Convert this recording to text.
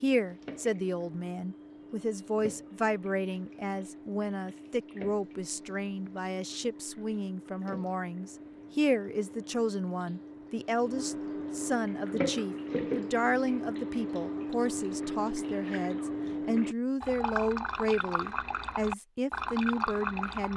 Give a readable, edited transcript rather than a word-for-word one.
"Here," said the old man, with his voice vibrating as when a thick rope is strained by a ship swinging from her moorings. "Here is the chosen one, the eldest son of the chief, the darling of the people." Horses tossed their heads and drew their load bravely, as if the new burden had